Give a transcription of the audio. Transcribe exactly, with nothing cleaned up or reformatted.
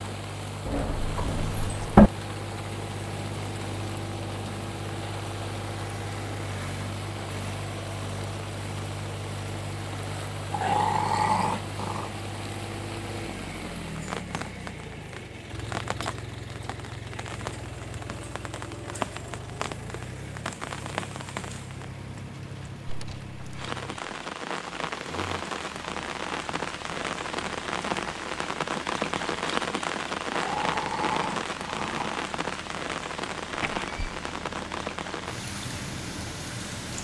(no speech)